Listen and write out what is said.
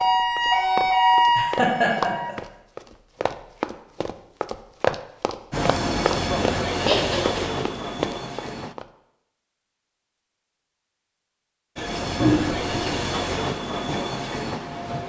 (no speech)